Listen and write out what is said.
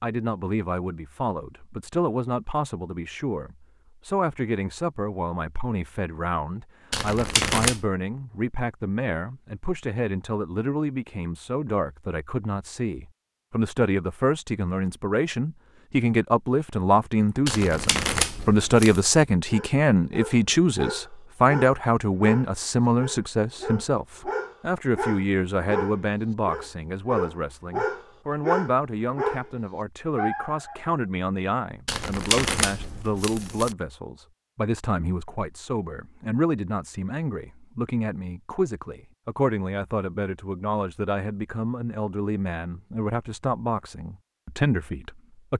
I did not believe I would be followed, but still it was not possible to be sure. So after getting supper while my pony fed round, I left the fire burning, repacked the mare, and pushed ahead until it literally became so dark that I could not see. From the study of the first, he can learn inspiration. He can get uplift and lofty enthusiasm. From the study of the second, he can, if he chooses, find out how to win a similar success himself. After a few years, I had to abandon boxing as well as wrestling, for in one bout a young captain of artillery cross-countered me on the eye, and the blow smashed the little blood vessels. By this time he was quite sober, and really did not seem angry, looking at me quizzically. Accordingly, I thought it better to acknowledge that I had become an elderly man and would have to stop boxing. Tenderfeet. A